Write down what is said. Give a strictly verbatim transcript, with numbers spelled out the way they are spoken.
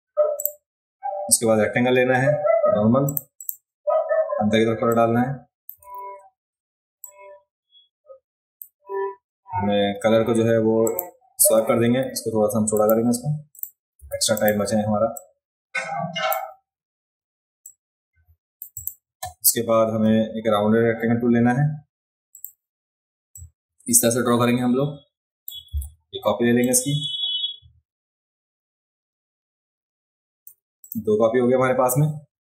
उसके बाद रेक्टेंगल लेना है, नॉर्मल अंदर की तरफ कलर डालना है। हमें कलर को जो है वो स्वाइप कर देंगे, इसको थोड़ा सा हम छोटा करेंगे, इसको एक्स्ट्रा टाइम बचे हमारा। उसके बाद हमें एक राउंडेड रेक्टेंगल टूल लेना है, इस तरह से ड्रॉ करेंगे हम लोग। ये कॉपी ले लेंगे, इसकी दो कॉपी हो गया हमारे पास में।